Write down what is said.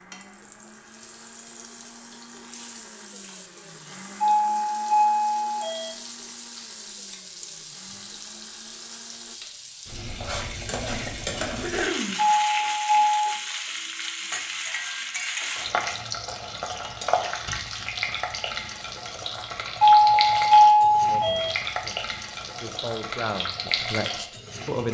Super wow. Right. Put over